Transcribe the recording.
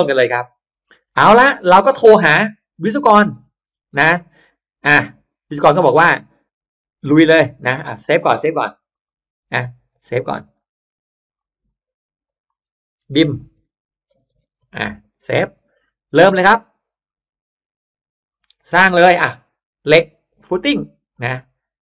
กันเลยครับเอาละเราก็โทรหาวิศวกรนะวิศวกรก็บอกว่าลุยเลยนะเซฟก่อนเซฟก่อนบิมเซฟเริ่มเลยครับสร้างเลยเหล็กฟุตติ้งนะ